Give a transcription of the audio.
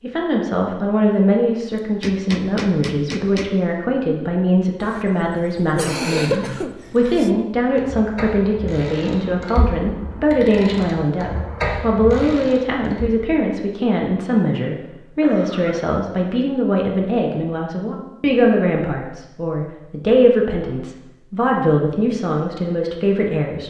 He found himself on one of the many circumjacent mountain ridges with which we are acquainted by means of Dr. Madler's massive balloon. Within, down it sunk perpendicularly into a cauldron about a Danish mile in depth, while below lay a town whose appearance we can, in some measure, realize to ourselves by beating the white of an egg in a glass of water. Big on the Ramparts, or The Day of Repentance, vaudeville with new songs to the most favorite airs,